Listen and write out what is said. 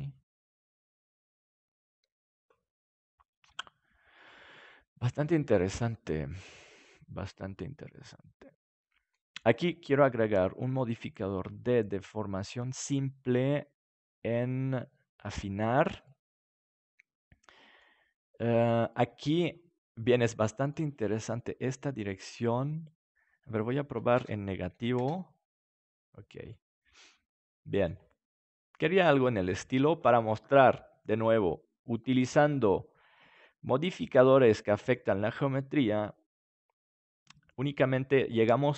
Bastante interesante, bastante interesante. Aquí quiero agregar un modificador de deformación simple en afinar. Aquí bien, es bastante interesante esta dirección. A ver, voy a probar en negativo. Ok. Bien. Quería algo en el estilo para mostrar de nuevo, utilizando modificadores que afectan la geometría, únicamente llegamos